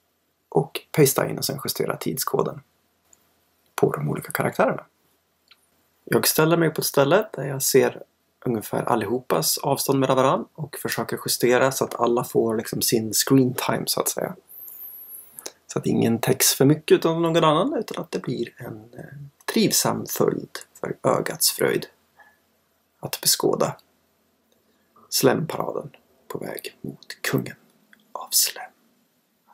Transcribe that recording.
och pasta in och sen justera tidskoden på de olika karaktärerna. Jag ställer mig på ett ställe där jag ser ungefär allihopas avstånd mellan varandra och försöker justera så att alla får liksom sin screen time så att säga. Så att ingen täcks för mycket utan någon annan, utan att det blir en trivsam följd för ögats fröjd att beskåda slemparaden på väg mot kungen av slem.